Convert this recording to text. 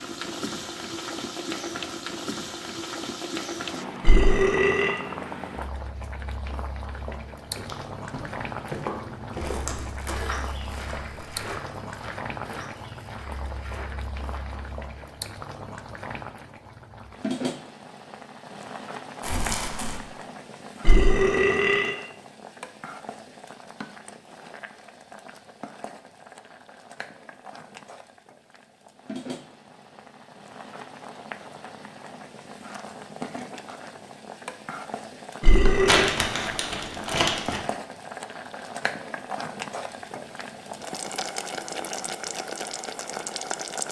(no speech)